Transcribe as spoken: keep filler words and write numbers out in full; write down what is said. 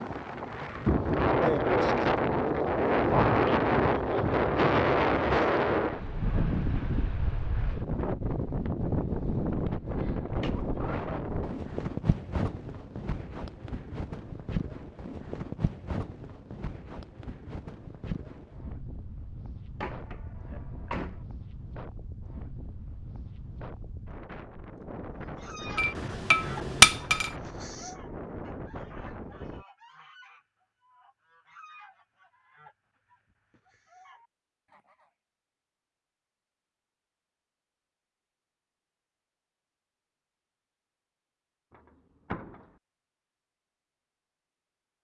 (no speech)